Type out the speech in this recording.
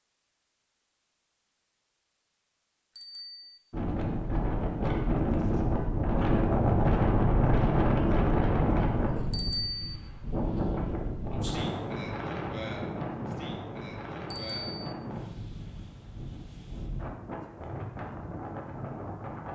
(no speech)